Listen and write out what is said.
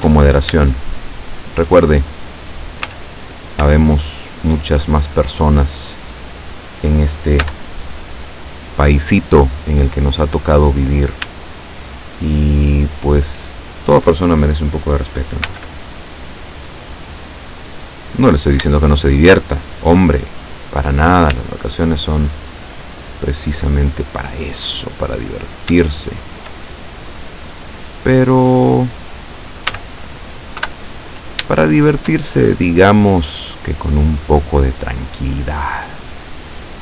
con moderación. Recuerde, habemos muchas más personas en este paisito en el que nos ha tocado vivir, y pues toda persona merece un poco de respeto, ¿no? No le estoy diciendo que no se divierta, hombre, para nada. Las vacaciones son precisamente para eso, para divertirse. Pero para divertirse, digamos que con un poco de tranquilidad.